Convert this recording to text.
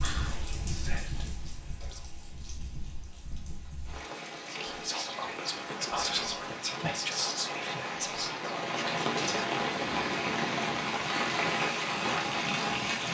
Messages.